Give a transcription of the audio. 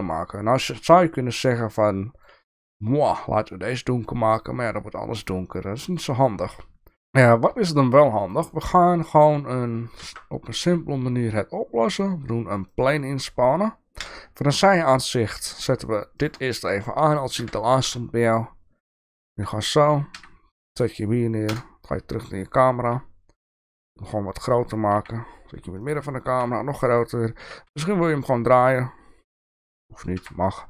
maken. Nou zou je kunnen zeggen van, laten we deze donker maken, maar ja, dan wordt alles donker. Dat is niet zo handig. Ja, wat is dan wel handig? We gaan gewoon op een simpele manier het oplossen. We doen een plane inspannen. Voor een zijaanzicht zetten we dit eerst even aan als hij al aan stond bij jou. Je gaat zo, zet je hem hier neer, dan ga je terug naar je camera. Gewoon wat groter maken. Zet je hem in het midden van de camera, nog groter. Misschien wil je hem gewoon draaien. Of niet, mag.